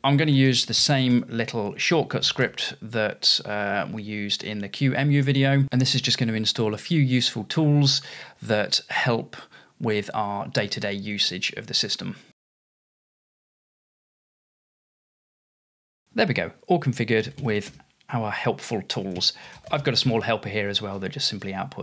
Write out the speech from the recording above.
I'm going to use the same little shortcut script that we used in the QEMU video, and this is just going to install a few useful tools that help with our day-to-day usage of the system. There we go, all configured with our helpful tools. I've got a small helper here as well that just simply outputs